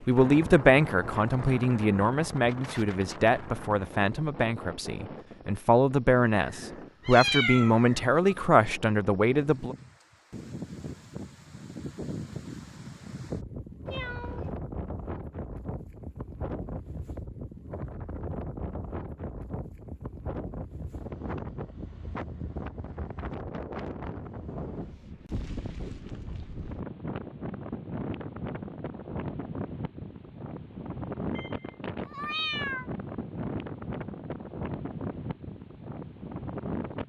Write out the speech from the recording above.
We will leave the banker contemplating the enormous magnitude of his debt before the phantom of bankruptcy, and follow the Baroness, who, after being momentarily crushed under the weight of the